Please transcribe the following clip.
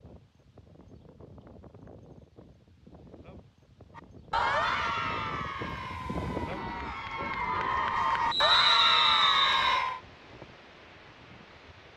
(no speech)